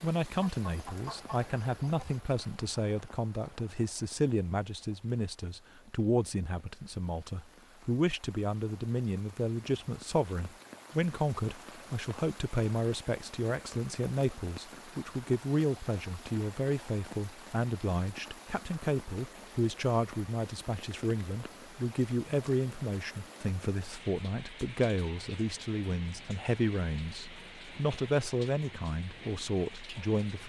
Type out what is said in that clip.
When I come to Naples, I can have nothing pleasant to say of the conduct of His Sicilian Majesty's ministers towards the inhabitants of Malta, who wish to be under the dominion of their legitimate sovereign. When conquered, I shall hope to pay my respects to Your Excellency at Naples, which will give real pleasure to your very faithful and obliged Captain Capel, who is charged with my dispatches for England, will give you every information thing for this fortnight but gales of easterly winds and heavy rains. Not a vessel of any kind or sort joined the